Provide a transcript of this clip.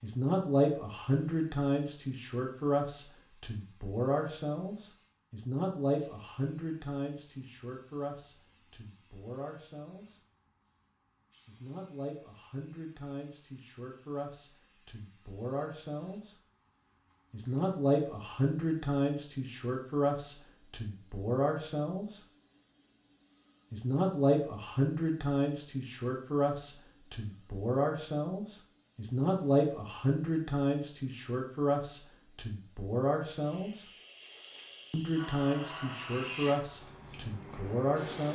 Is not life 100 times too short for us to bore ourselves? Is not life 100 times too short for us to bore ourselves? Is not life 100 times too short for us to bore ourselves? Is not life 100 times too short for us to bore ourselves? Is not life 100 times too short for us to bore ourselves? Is not life 100 times too short for us to bore ourselves? 100 times too short for us to bore ourselves?